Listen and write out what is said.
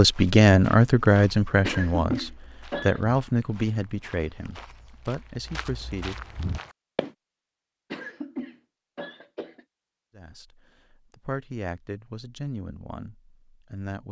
began, Arthur Gride's impression was that Ralph Nickleby had betrayed him, but as he proceeded, the part he acted was a genuine one, and that was